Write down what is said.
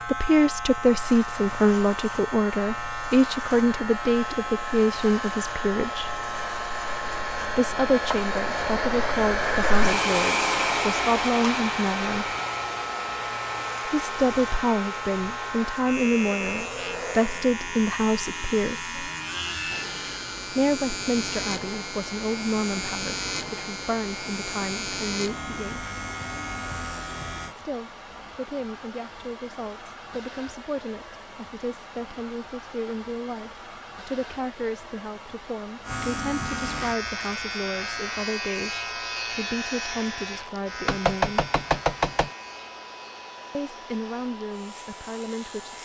The peers took their seats in chronological order, each according to the date of the creation of his peerage. This other chamber, that they were called the House of Lords, was oblong and narrow. This double power had been, from time immemorial, vested in the House of Peers. Near Westminster Abbey was an old Norman palace, which was burned in the time of King Louis VIII. Still, with him in the actual results, they become subordinate, as it is their tendency to do in real life, to the characters they help to form. To attempt to describe the House of Lords of other days would be to attempt to describe the unknown. Placed in a round room, a parliament which